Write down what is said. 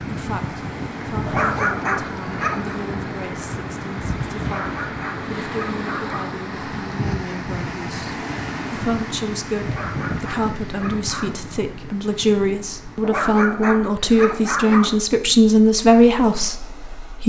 In fact, far from being entirely in the woman's grace 1665 would have given him a good idea of Pandemonium brightness. He felt she was good. The carpet under his feet thick and luxurious. He would have found one or two of these strange inscriptions in this very house.